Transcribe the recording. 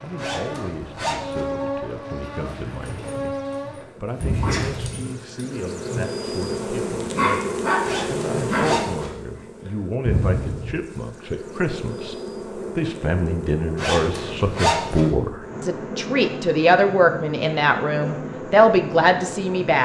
He's always conservative when he comes in my room, but I think he makes me feel that sort of difference. You want it like the chipmunks at Christmas. These family dinners are a sucker for. It's a treat to the other workmen in that room. They'll be glad to see me back.